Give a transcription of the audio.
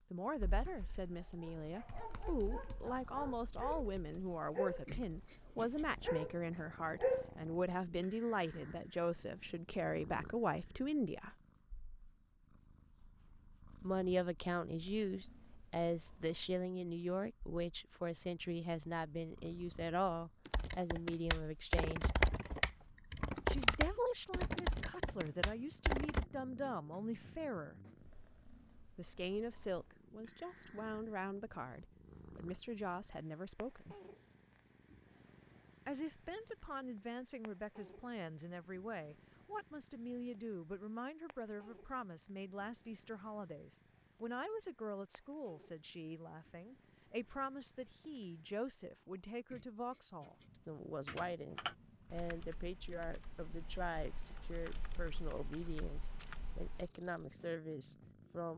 "The more the better," said Miss Amelia, who, like almost all women who are worth a pin, was a matchmaker in her heart, and would have been delighted that Joseph should carry back a wife to India. Money of account is used as the shilling in New York, which for a century has not been in use at all as a medium of exchange. "She's devilish like Miss Cutler that I used to meet at Dum-Dum, only fairer." The skein of silk was just wound round the card, but Mr. Joss had never spoken. As if bent upon advancing Rebecca's plans in every way, what must Amelia do but remind her brother of a promise made last Easter holidays? "When I was a girl at school," said she, laughing, "a promise that he, Joseph, would take her to Vauxhall." Was widened, and the patriarch of the tribe secured personal obedience and economic service from